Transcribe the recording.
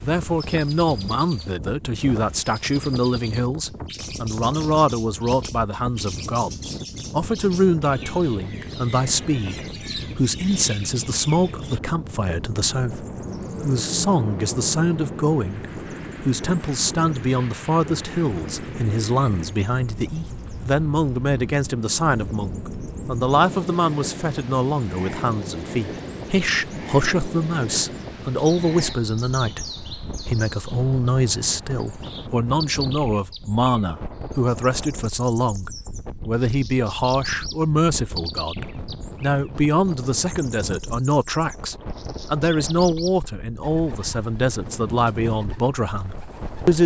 Therefore came no man thither to hew that statue from the living hills, and Ranorada was wrought by the hands of gods. Offer to ruin thy toiling and thy speed, whose incense is the smoke of the campfire to the south, whose song is the sound of going, whose temples stand beyond the farthest hills in his lands behind the Eve. Then Mung made against him the sign of Mung, and the life of the man was fettered no longer with hands and feet. Hish husheth the mouse, and all the whispers in the night. He maketh all noises still. For none shall know of Mana, who hath rested for so long, whether he be a harsh or merciful god. Now beyond the second desert are no tracks, and there is no water in all the 7 deserts that lie beyond Bodrahan.